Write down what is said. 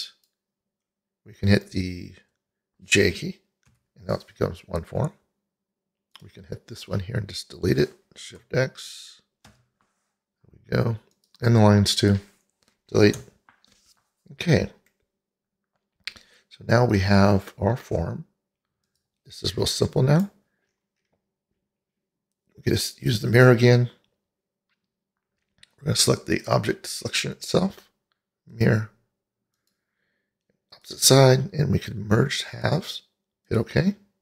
we can hit the J key, and now it becomes one form. We can hit this one here and just delete it. Shift X. There we go. And the lines too. Delete. Okay. So now we have our form. This is real simple now. We can just use the mirror again. We're going to select the object selection itself. Mirror. Opposite side. And we can merge halves. Hit OK.